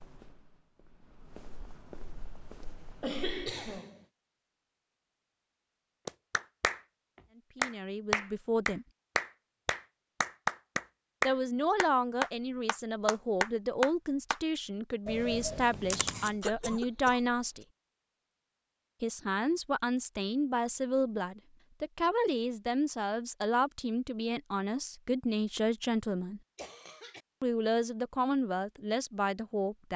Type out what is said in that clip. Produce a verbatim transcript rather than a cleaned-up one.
And penury was before them. There was no longer any reasonable hope that the old constitution could be re-established under a new dynasty. His hands were unstained by civil blood. The Cavaliers themselves allowed him to be an honest, good-natured gentleman. Rulers of the Commonwealth, less by the hope